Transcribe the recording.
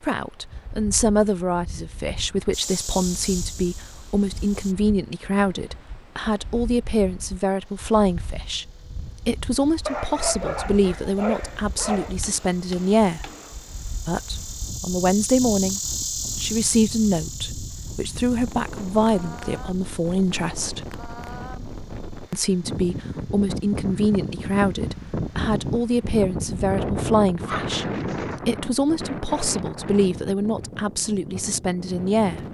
trout, and some other varieties of fish with which this pond seemed to be almost inconveniently crowded, had all the appearance of veritable flying fish. It was almost impossible to believe that they were not absolutely suspended in the air. But, on the Wednesday morning, she received a note which threw her back violently upon the fawn interest. It seemed to be almost inconveniently crowded, had all the appearance of veritable flying fish. It was almost impossible to believe that they were not absolutely suspended in the air.